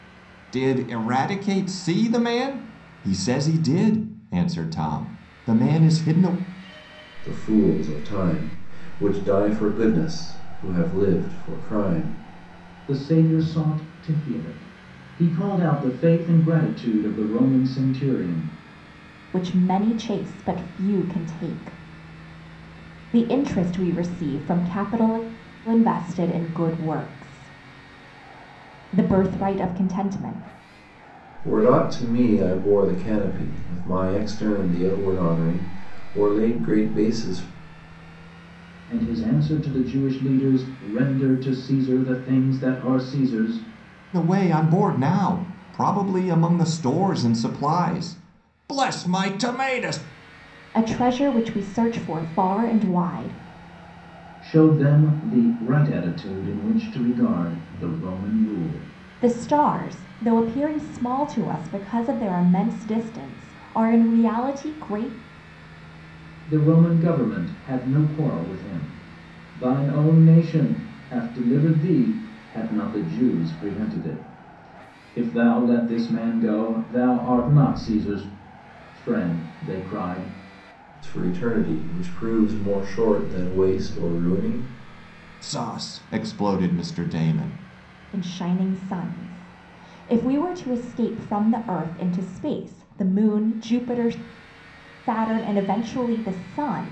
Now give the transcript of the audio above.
Did Eradicate see the man? He says he did, answered Tom. The man is hidden away. The fools of time, which die for goodness, who have lived for crime. The Savior sought to heal it. He called out the faith and gratitude of the Roman centurion, which many chase but few can take. The interest we receive from capital invested in good works. The birthright of contentment. Were it aught to me, I bore the canopy, with my extern and the outward honoring, or laid great bases. And his answer to the Jewish leaders, render to Caesar the things that are Caesar's. The way on board now, probably among the stores and supplies. Bless my tomatoes! A treasure which we search for far and wide. Showed them the right attitude in which to regard the Roman rule. The stars, though appearing small to us because of their immense distance, are in reality great. The Roman government had no quarrel with him. Thine own nation hath delivered thee, had not the Jews prevented it. If thou let this man go, thou art not Caesar's friend, they cried. For eternity, which proves more short than waste or ruining. Sauce, exploded Mr. Damon. In shining suns. If we were to escape from the Earth into space, the Moon, Jupiter, Saturn, and eventually the Sun,